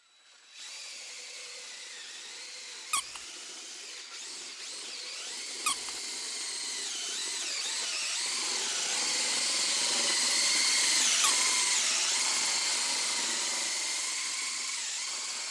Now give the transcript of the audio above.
(no speech)